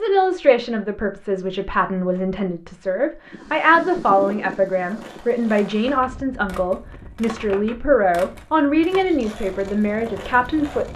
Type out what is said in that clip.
As an illustration of the purposes which a patent was intended to serve, I add the following epigram written by Jane Austen's uncle, Mr. Lee Perrot, on reading in a newspaper the marriage of Captain Flitwick